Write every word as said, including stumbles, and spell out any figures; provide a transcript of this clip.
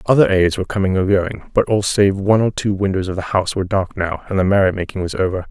Other aides were coming or going, but all save one or two windows of the house were dark now, and the merrymaking was over.